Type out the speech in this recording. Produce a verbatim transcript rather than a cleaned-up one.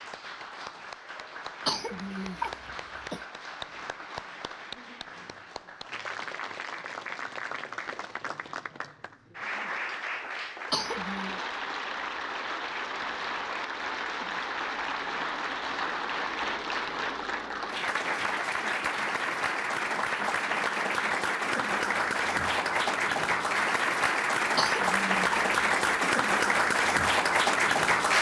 (no speech)